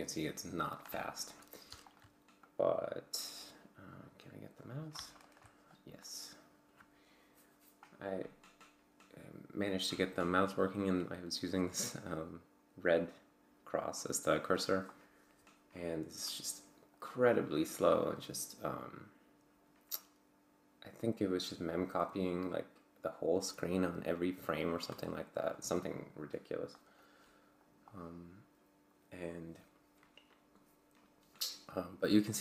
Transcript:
can see it's not fast. But can I get the mouse? Yes. I managed to get the mouse working, and I was using this red cross as the cursor, and it's just incredibly slow. It's just I think it was just mem copying like the whole screen on every frame or something like that. Something ridiculous. But you can see